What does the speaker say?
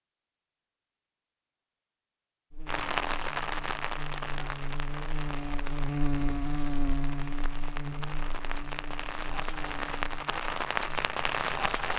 (no speech)